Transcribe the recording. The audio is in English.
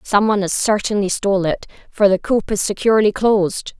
Someone has certainly stole it, for the coop is securely closed.